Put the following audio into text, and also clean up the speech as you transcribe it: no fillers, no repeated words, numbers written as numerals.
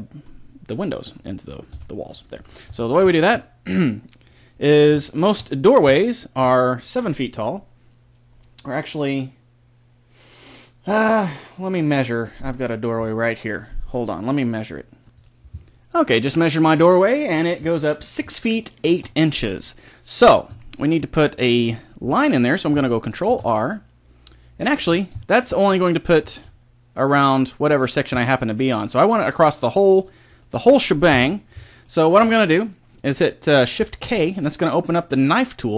the windows into the walls there. So the way we do that is most doorways are 7 feet tall. Or actually, let me measure. I've got a doorway right here. Hold on, let me measure it. Okay, just measure my doorway, and it goes up 6 feet 8 inches. So we need to put a line in there, so I'm going to go Control-R. And actually, that's only going to put around whatever section I happen to be on. So I want it across the whole shebang. So what I'm going to do is hit Shift-K, and that's going to open up the knife tool.